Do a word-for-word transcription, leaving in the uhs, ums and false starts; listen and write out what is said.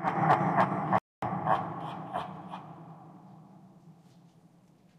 (no speech)